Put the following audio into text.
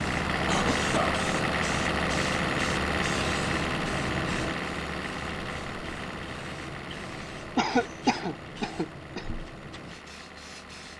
(no speech)